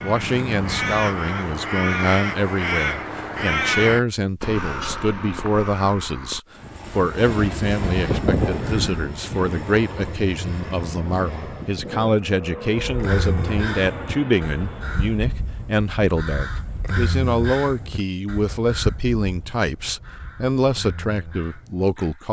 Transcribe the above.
Washing and scouring was going on everywhere, and chairs and tables stood before the houses, for every family expected visitors for the great occasion of the morrow. His college education was obtained at Tübingen, Munich, and Heidelberg. Is in a lower key with less appealing types and less attractive local